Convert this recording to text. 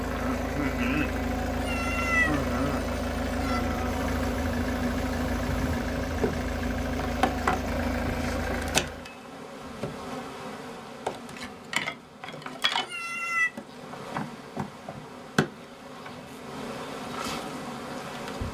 (no speech)